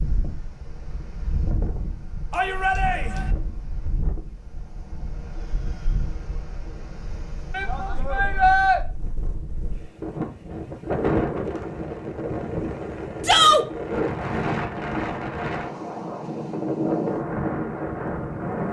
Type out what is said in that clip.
Are you ready?